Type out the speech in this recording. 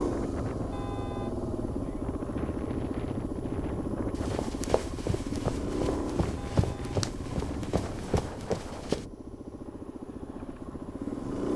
(no speech)